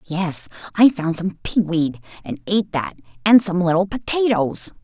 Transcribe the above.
Yes, I found some pigweed and ate that, and some little potatoes.